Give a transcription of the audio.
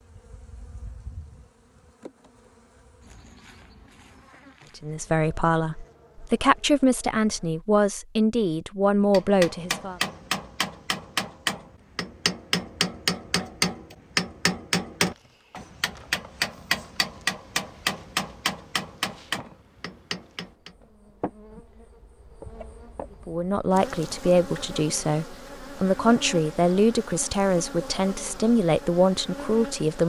In this very parlour. The capture of Mr. Anthony was, indeed, one more blow to his father. People were not likely to be able to do so. On the contrary, their ludicrous terrors would tend to stimulate the wanton cruelty of the